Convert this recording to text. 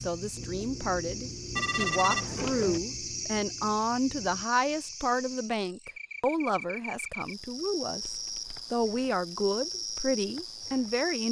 So the stream parted. He walked through and on to the highest part of the bank. No lover has come to woo us, though we are good, pretty, and very